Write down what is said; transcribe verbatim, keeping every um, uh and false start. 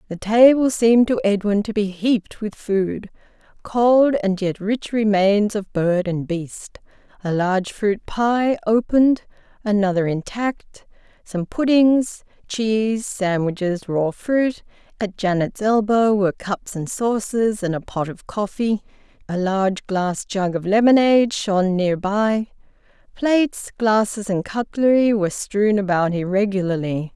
The table seemed to Edwin to be heaped with food. Cold and yet rich remains of bird and beast. A large fruit pie opened, another intact, some puddings, cheese, sandwiches, raw fruit. At Janet's elbow were cups and saucers and a pot of coffee. A large glass jug of lemonade shone nearby. Plates, glasses and cutlery were strewn about irregularly.